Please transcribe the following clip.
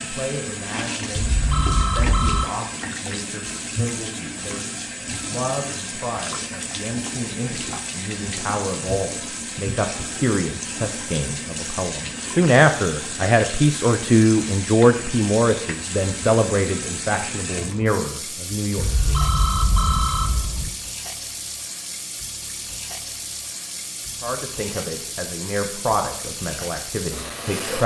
Play of imagination, thank you, author, Mr. Singleton Davis. Love is pride as the unseen entity, using power of all, make up the period chess game of a poem. Soon after, I had a piece or two in George P. Morris's then celebrated and fashionable Mirror of New York City. It's hard to think of it as a mere product of mental activity.